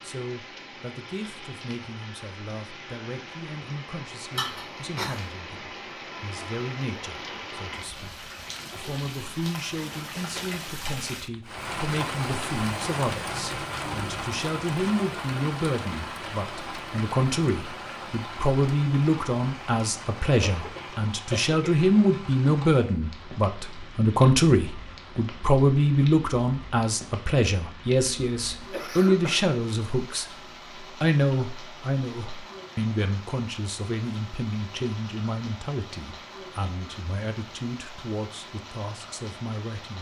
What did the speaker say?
But the gift of making himself loved directly and unconsciously was inherent in him, in his very nature, so to speak. The former buffoon showed an insolent propensity for making buffoons of others, and to shelter him would be no burden, but, on the contrary, would probably be looked on as a pleasure. And to shelter him would be no burden, but, on the contrary, would probably be looked on as a pleasure. Yes, only the shadows of hooks. I know, being then conscious of any impending change in my mentality and in my attitude towards the tasks of my writing.